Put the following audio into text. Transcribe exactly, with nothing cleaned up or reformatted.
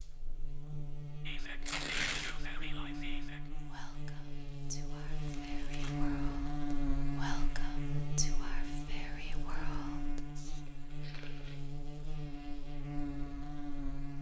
Welcome to our fairy world. Welcome to our fairy world.